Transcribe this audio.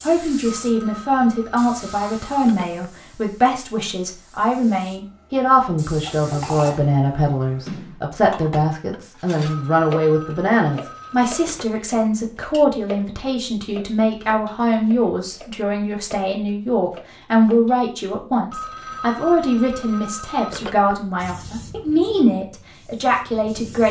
hoping to receive an affirmative answer by return mail. With best wishes, I remain. He had often pushed over boy banana peddlers, upset their baskets, and then run away with the bananas. My sister extends a cordial invitation to you to make our home yours during your stay in New York, and will write you at once. I've already written Miss Tebbs regarding my offer. I mean it, ejaculated Grace.